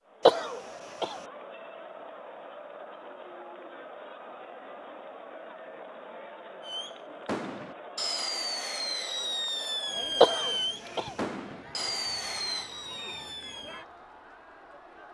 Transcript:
(no speech)